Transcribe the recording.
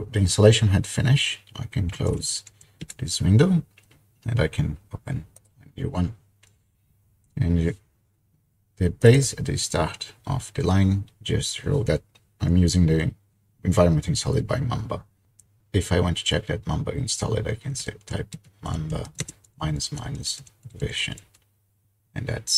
the installation had finished, I can close this window and I can open a new one. And the base at the start of the line just show that I'm using the environment installed by Mamba. If I want to check that Mamba installed, I can say type Mamba ---- version, and that's